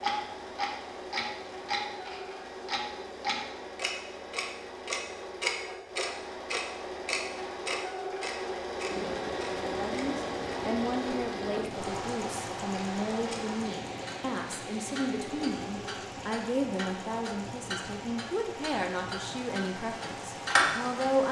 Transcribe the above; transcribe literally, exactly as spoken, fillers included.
And one pair of late little boots and a married for me. Asked, and sitting between them, I gave them a thousand kisses, taking good care not to shew any preference, although